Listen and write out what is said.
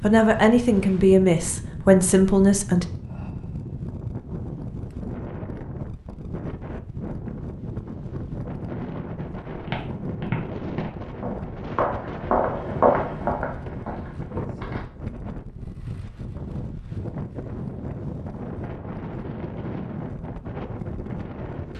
For never anything can be amiss when simpleness and